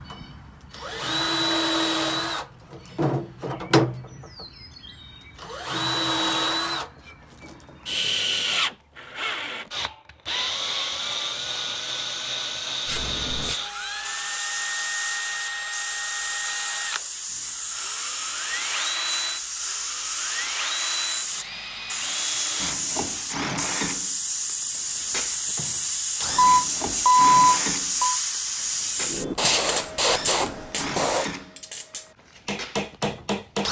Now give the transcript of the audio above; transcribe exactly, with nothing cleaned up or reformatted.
(no speech)